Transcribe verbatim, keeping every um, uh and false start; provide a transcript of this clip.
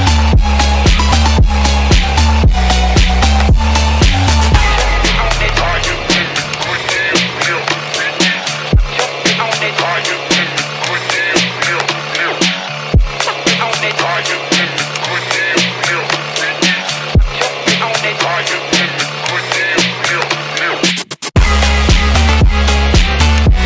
(no speech)